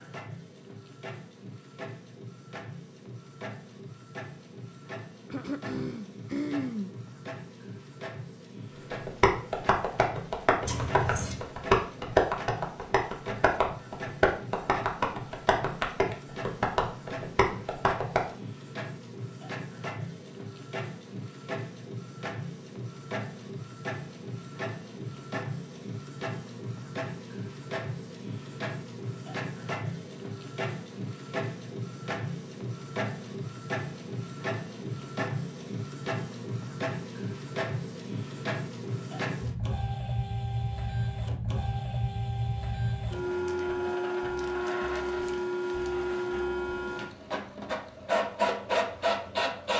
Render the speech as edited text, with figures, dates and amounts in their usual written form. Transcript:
(no speech)